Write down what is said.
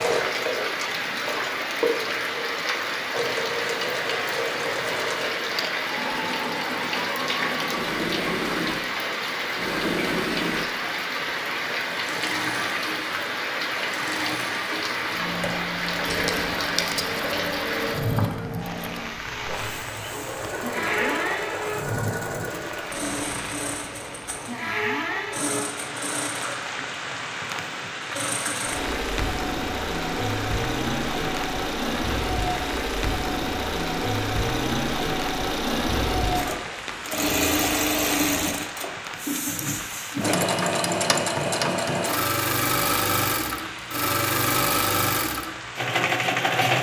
(no speech)